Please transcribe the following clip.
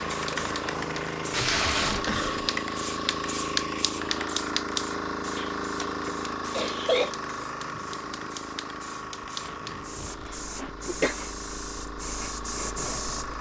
(no speech)